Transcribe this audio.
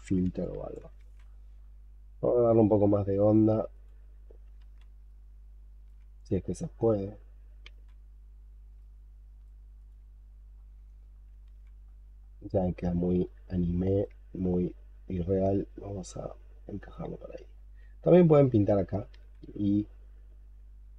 filter o algo. Vamos a darle un poco más de onda, si es que se puede. Ya queda muy anime, muy irreal. Vamos a encajarlo por ahí. También pueden pintar acá y